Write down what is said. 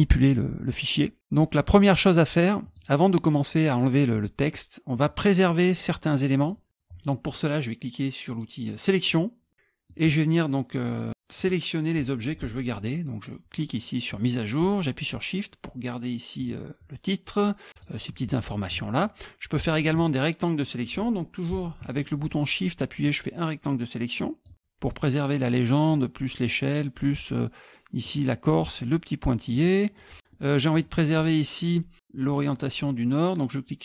manipuler le fichier. Donc la première chose à faire, avant de commencer à enlever le texte, on va préserver certains éléments. Donc pour cela, je vais cliquer sur l'outil sélection, et je vais venir donc sélectionner les objets que je veux garder. Donc je clique ici sur mise à jour, j'appuie sur Shift pour garder ici le titre, ces petites informations là. Je peux faire également des rectangles de sélection, donc toujours avec le bouton Shift appuyé, je fais un rectangle de sélection pour préserver la légende, plus l'échelle, plus ici la Corse, le petit pointillé. J'ai envie de préserver ici l'orientation du nord, donc je clique